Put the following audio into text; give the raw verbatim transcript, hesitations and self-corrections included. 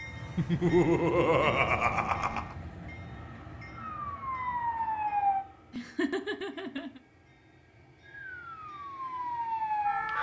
(no speech)